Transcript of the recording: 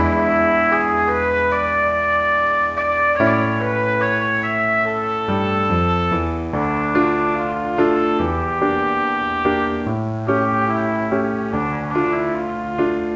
(no speech)